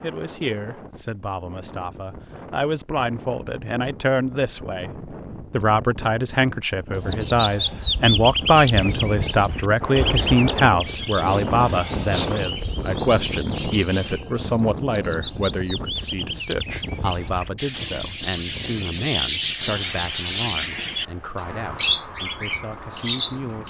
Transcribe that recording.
"It was here," said Baba Mustapha. "I was blindfolded, and I turned this way." The robber tied his handkerchief over his eyes, and walked by him till they stopped directly at Cassim's house, where Ali Baba then lived. "I question, even if it were somewhat lighter, whether you could see to stitch." Ali Baba did so, and soon a man started back in alarm, and cried out, since they saw Cassim's mules